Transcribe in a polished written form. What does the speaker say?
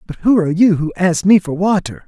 But who are you who ask me for water?